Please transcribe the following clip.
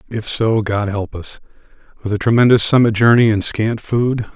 If so, God help us. With a tremendous summit journey and scant food,